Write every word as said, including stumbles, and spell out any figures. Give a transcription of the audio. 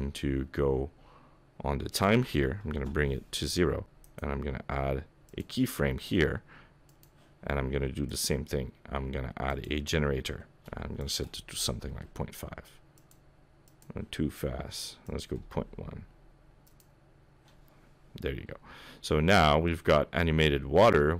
to go on the time here. I'm going to bring it to zero, and I'm going to add a keyframe here, and I'm going to do the same thing. I'm going to add a generator. I'm going to set it to something like zero point five. Not too fast. Let's go zero point one. There you go. So now we've got animated water